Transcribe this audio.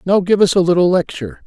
Now give us a little lecture.